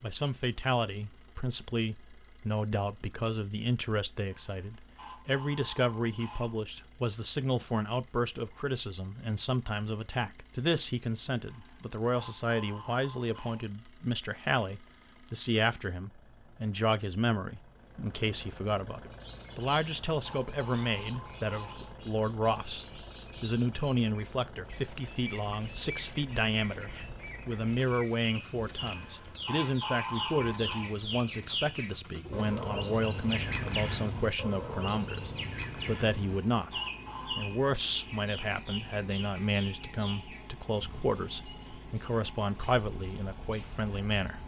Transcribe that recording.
by some fatality, principally, no doubt, because of the interest they excited. Every discovery he published was the signal for an outburst of criticism and sometimes of attack. To this he consented, but the Royal Society wisely appointed Mr. Halley to see after him and jog his memory, in case he forgot about it. The largest telescope ever made, that of Lord Rosse, is a Newtonian reflector, 50 feet long, 6 feet diameter, with a mirror weighing 4 tons. It is in fact recorded that he was once expected to speak when on a royal commission about some question of chronometers, but that he would not, and worse might have happened had they not managed to come to close quarters and correspond privately in a quite friendly manner.